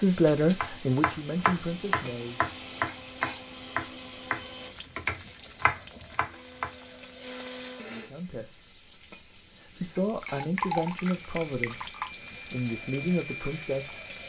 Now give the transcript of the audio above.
This letter, in which he mentioned Princess Mary, Countess. She saw an intervention of Providence in this meeting of the princess